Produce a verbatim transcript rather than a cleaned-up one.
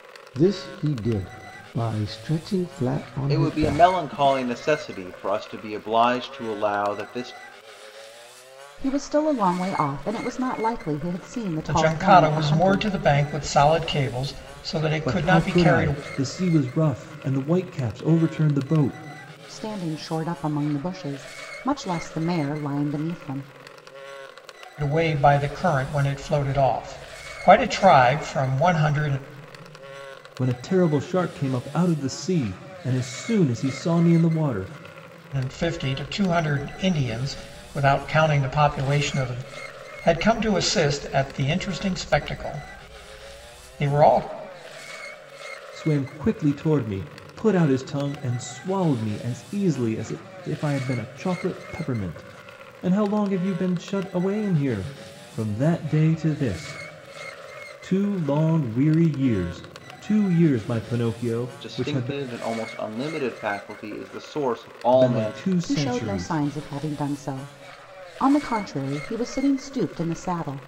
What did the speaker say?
This he did by stretching flat on It would be back. a melancholy necessity for us to be obliged to allow that this... He was still a long way off, and it was not likely he had seen the tall... The jangada was moored to the bank with solid cables, so that it but could not be could carried... I? The sea was rough, and the whitecaps overturned the boat. Standing shored up among the bushes, much less the mare lying beneath them. Away by the current when it floated off. Quite a tribe from one hundred... When a terrible shark came up out of the sea, and as soon as he saw me in the water... And fifty to two hundred Indians, without counting the population of them, had come to assist at the interesting spectacle. They were all... swam quickly toward me, put out his tongue, and swallowed me as easily as if I had been a chocolate peppermint. And how long have you been shut away in here? From that day to this. Two long, weary years. Two years, my Pinocchio. Distinctive been, and almost unlimited faculty is the source of all men. He showed no signs of having done so. On the contrary, he was sitting stooped in the saddle,